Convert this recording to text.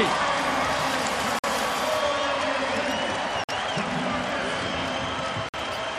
(no speech)